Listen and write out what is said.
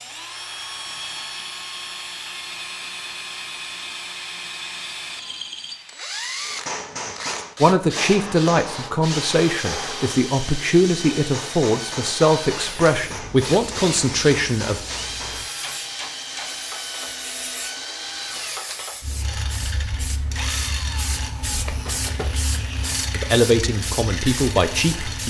One of the chief delights of conversation is the opportunity it affords for self-expression. With what concentration of elevating common people by cheap,